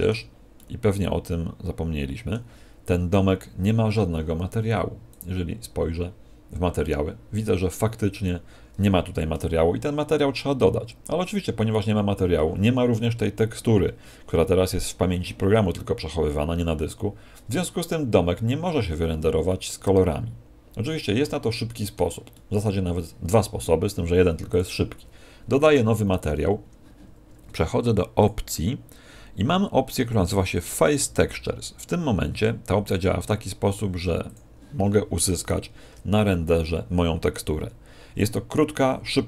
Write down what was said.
Wiesz, i pewnie o tym zapomnieliśmy, ten domek nie ma żadnego materiału. Jeżeli spojrzę w materiały, widzę, że faktycznie nie ma tutaj materiału i ten materiał trzeba dodać. Ale oczywiście, ponieważ nie ma materiału, nie ma również tej tekstury, która teraz jest w pamięci programu tylko przechowywana, nie na dysku. W związku z tym domek nie może się wyrenderować z kolorami. Oczywiście jest na to szybki sposób. W zasadzie nawet dwa sposoby, z tym, że jeden tylko jest szybki. Dodaję nowy materiał, przechodzę do opcji i mam opcję, która nazywa się Face Textures. W tym momencie ta opcja działa w taki sposób, że mogę uzyskać na renderze moją teksturę. Jest to krótka, szybka